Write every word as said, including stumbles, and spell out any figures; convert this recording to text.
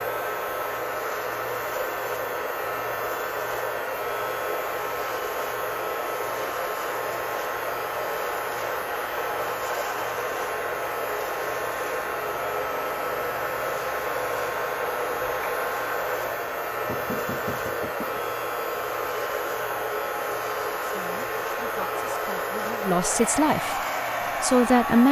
Lost its life, so that a man